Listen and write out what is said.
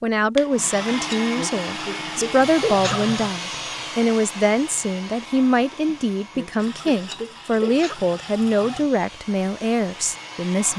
When Albert was 17 years old, his brother Baldwin died, and it was then seen that he might indeed become king, for Leopold had no direct male heirs. In this